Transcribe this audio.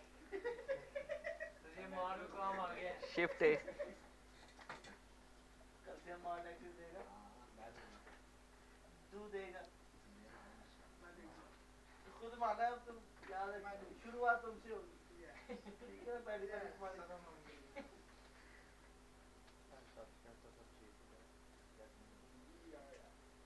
shift है खुद माना है तुम याद है शुरुआत तुमसे होगी ठीक है पहली बार